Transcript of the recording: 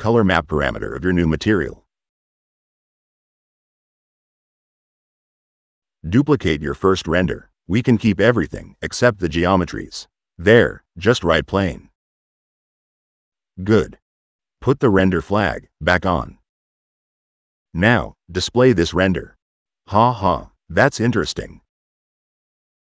color map parameter of your new material. Duplicate your first render. We can keep everything except the geometries. There, just write plane. Good. Put the render flag back on. Now, display this render. That's interesting.